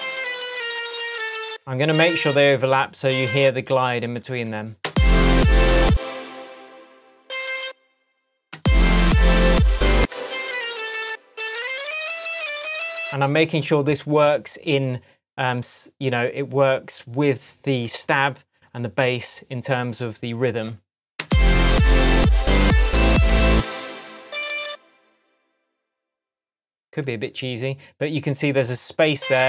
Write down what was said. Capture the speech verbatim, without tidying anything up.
I'm going to make sure they overlap so you hear the glide in between them. And I'm making sure this works in, um, you know, it works with the stab and the bass in terms of the rhythm. Could be a bit cheesy, but you can see there's a space there.